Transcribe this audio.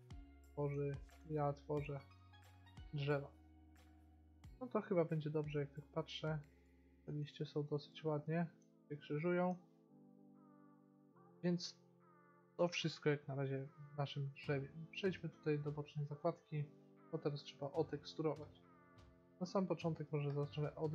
ja tworzę drzewa. No to chyba będzie dobrze, jak tak patrzę. Te liście są dosyć ładnie, się krzyżują. Więc to wszystko jak na razie w naszym drzewie. Przejdźmy tutaj do bocznej zakładki, bo teraz trzeba oteksturować. Na sam początek może zacznę od